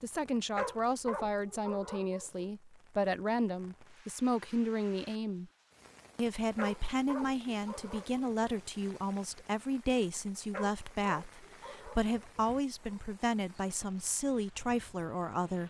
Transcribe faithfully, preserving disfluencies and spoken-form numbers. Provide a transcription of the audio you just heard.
The second shots were also fired simultaneously, but at random, the smoke hindering the aim. I have had my pen in my hand to begin a letter to you almost every day since you left Bath, but have always been prevented by some silly trifler or other.